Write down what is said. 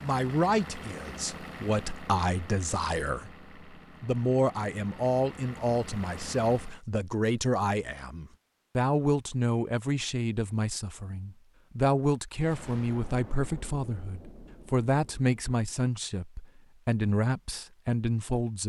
My right is what I desire. The more I am all in all to myself, the greater I am. Thou wilt know every shade of my suffering. Thou wilt care for me with thy perfect fatherhood, for that makes my sonship, and enwraps and enfolds